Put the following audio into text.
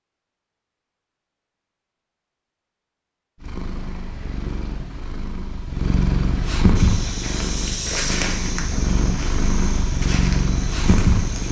(no speech)